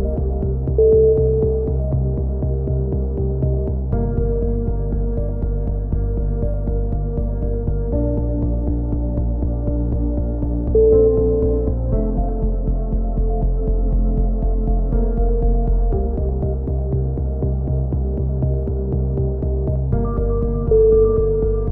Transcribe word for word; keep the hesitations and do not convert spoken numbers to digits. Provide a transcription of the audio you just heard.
(no speech)